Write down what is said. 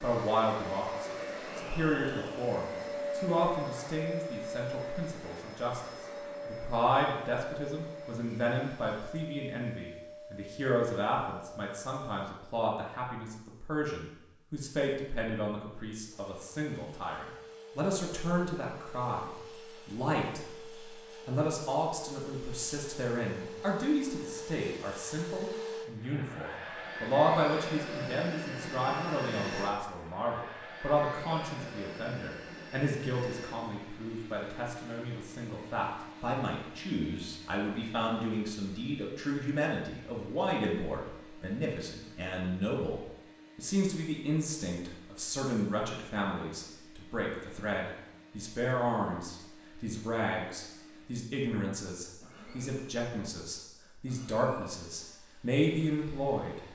are wild democracy, superior to the foreign, too often disdains the essential principles of justice. The pride of despotism was envenomed by plebeian envy, and the heroes of Athens might sometimes applaud the happiness of the Persian, whose fate depended on the caprice of a single tyrant. Let us return to that cry, light, and let us obstinately persist therein. Our duties to the state are simple and uniform. The law by which he is condemned is inscribed not only on brass or marble, but on the conscience of the offender, and his guilt is calmly proved by the testimony of a single fact. If I might choose, I would be found doing some deed of true humanity, of wide import, beneficent and noble. It seems to be the instinct of certain wretched families to break the thread. These bare arms, these rags, these ignorances, these abjectnesses, these darknesses, may be employed